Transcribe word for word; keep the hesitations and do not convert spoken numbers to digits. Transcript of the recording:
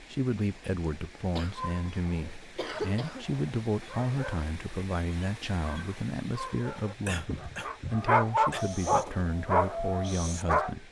she would leave Edward to Florence and to me, and she would devote all her time to providing that child with an atmosphere of love until she could be returned to her poor young husband.